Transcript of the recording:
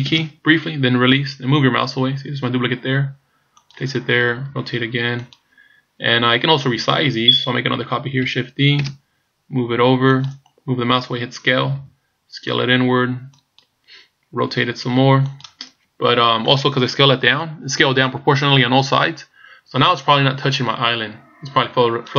key briefly, then release, and move your mouse away. See, there's my duplicate there. Place it there, rotate again. And I can also resize these, so I'll make another copy here, Shift D, move it over, move the mouse away, hit scale, scale it inward, rotate it some more. But also because I scale it down proportionally on all sides. So now it's probably not touching my island. It's probably